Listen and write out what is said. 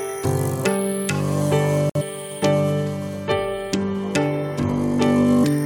(no speech)